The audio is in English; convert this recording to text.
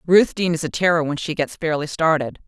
Ruth Dean is a terror when she gets fairly started.